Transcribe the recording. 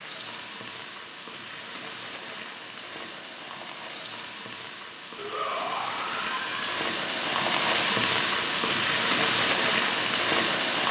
(no speech)